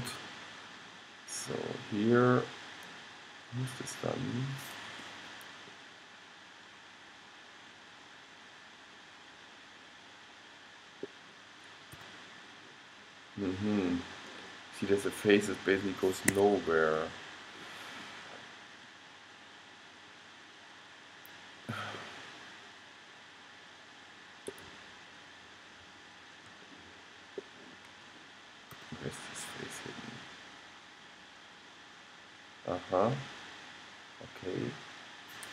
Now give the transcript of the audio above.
So hier müsste es dann see that the face basically goes nowhere. Where's this face hidden? Aha. Okay.